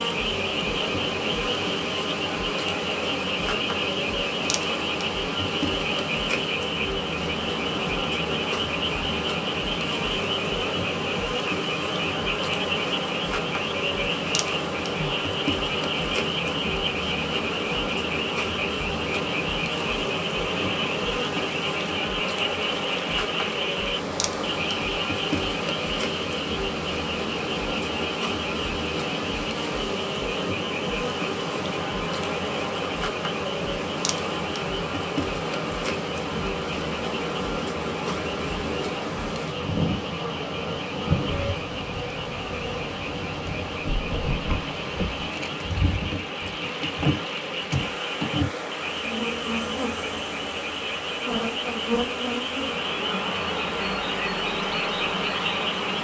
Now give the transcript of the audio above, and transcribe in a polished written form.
(no speech)